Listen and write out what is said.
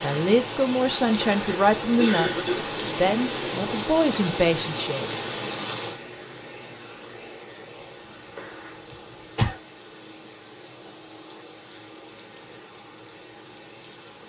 A little more sunshine to ripen the nut, then let the boys impatient shake.